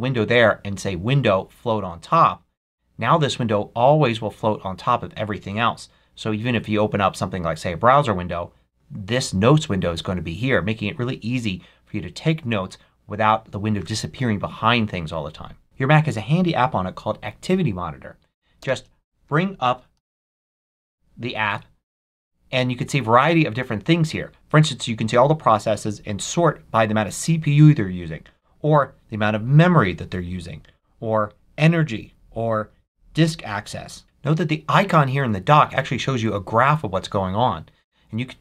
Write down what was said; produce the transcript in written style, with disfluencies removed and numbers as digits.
window there and say window float on top, now this window always will float on top of everything else. So even if you open up something like say a browser window, this notes window is going to be here, making it really easy for you to take notes without the window disappearing behind things all the time. Your Mac has a handy app on it called Activity Monitor. Just bring up the app and you can see a variety of different things here. For instance, you can see all the processes and sort by the amount of CPU they're using, or the amount of memory that they're using, or energy, or disk access. Note that the icon here in the dock actually shows you a graph of what's going on. And you can